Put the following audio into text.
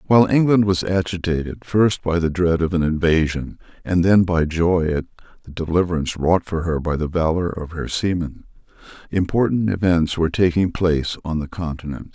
While England was agitated, first by the dread of an invasion, and then by joy at the deliverance wrought for her by the valor of her seamen, important events were taking place on the continent.